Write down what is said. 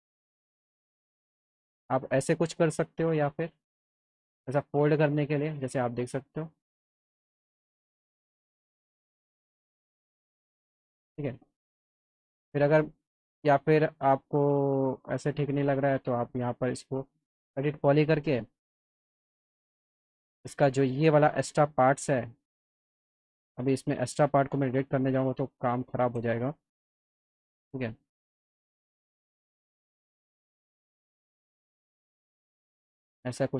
आप ऐसे कुछ कर सकते हो या फिर ऐसा फोल्ड करने के लिए जैसे आप देख सकते हो। ठीक है। फिर अगर या फिर आपको ऐसे ठीक नहीं लग रहा है तो आप यहाँ पर इसको एडिट पॉली करके इसका जो ये वाला एक्स्ट्रा पार्ट्स है, अभी इसमें एक्स्ट्रा पार्ट को मैं एडिट करने जाऊँगा तो काम ख़राब हो जाएगा। ठीक है। ऐसा कुछ